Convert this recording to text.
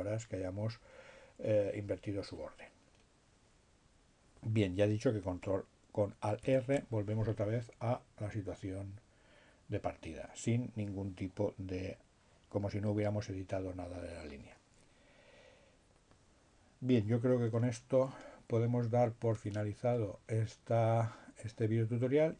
horas que hayamos invertido su orden. Bien, ya he dicho que con Alt-R volvemos otra vez a la situación de partida, sin ningún tipo de... como si no hubiéramos editado nada de la línea. Bien, yo creo que con esto podemos dar por finalizado este video tutorial